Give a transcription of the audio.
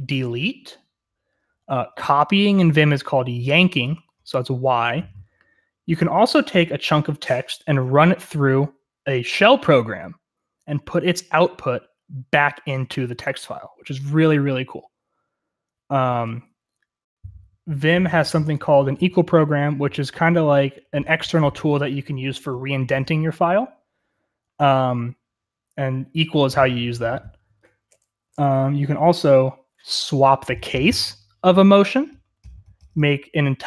delete. Copying in Vim is called yanking, so that's a Y. You can also take a chunk of text and run it through a shell program and put its output back into the text file, which is really, really cool. Vim has something called an equal program, which is kind of like an external tool that you can use for re-indenting your file. And equal is how you use that. You can also swap the case of a motion, make an entire